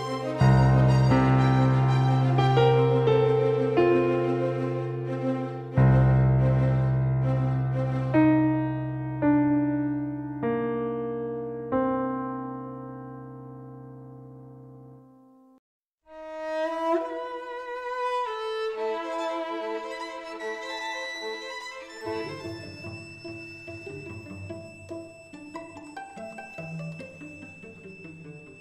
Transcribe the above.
(no speech)